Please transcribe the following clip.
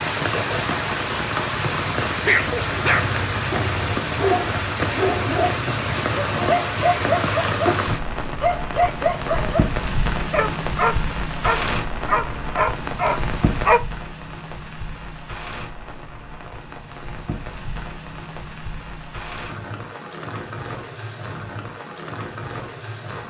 (no speech)